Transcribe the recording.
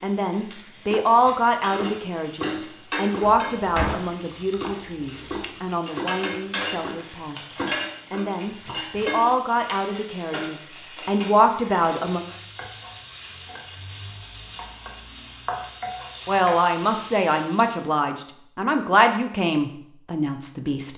And then they all got out of the carriages and walked about among the beautiful trees and on the winding, sheltered paths. And then they all got out of the carriages and walked about among... "Well, I must say I'm much obliged, and I'm glad you came," announced the Beast.